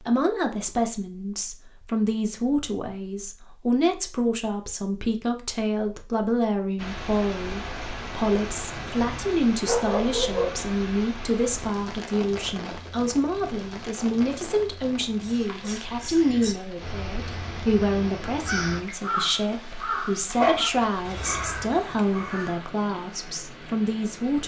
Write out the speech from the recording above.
Among other specimens from these waterways, Hornets brought up some peacock-tailed Labellarian coral polyps flattened into stylish shapes and unique to this part of the ocean. I was marvelling at this magnificent ocean view when Captain Nemo appeared. We were in the presence of a ship whose 7 shrouds still hung from their clasps. From these waterways,